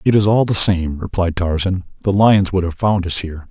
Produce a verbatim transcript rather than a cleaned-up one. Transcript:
"It is all the same," replied Tarzan. "The lions would have found us here."